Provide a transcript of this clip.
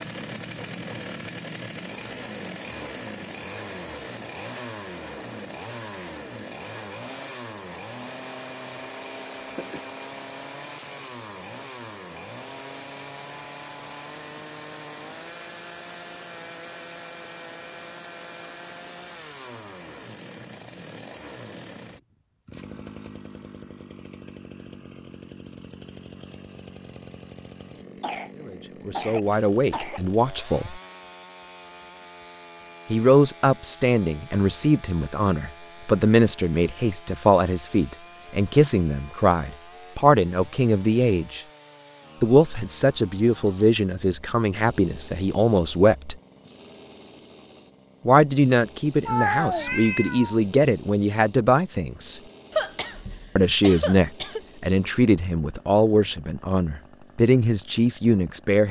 Were so wide awake and watchful. He rose up standing and received him with honor. But the minister made haste to fall at his feet, and kissing them cried, "Pardon, O King of the age." The wolf had such a beautiful vision of his coming happiness that he almost wept. Why did you not keep it in the house where you could easily get it when you had to buy things? Ardashir's neck, and entreated him with all worship and honor, bidding his chief eunuchs bear